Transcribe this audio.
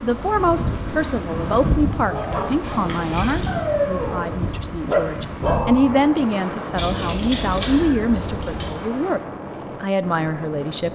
"The foremost is Percival of Oakly Park, I think, 'pon my honour," replied Mr. St. George; and he then began to settle how many thousands a year Mr. Percival was worth. "I admire her ladyship.